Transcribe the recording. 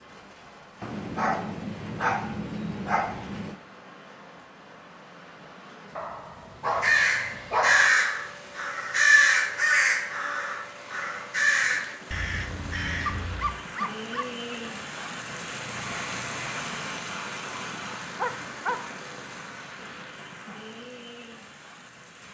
(no speech)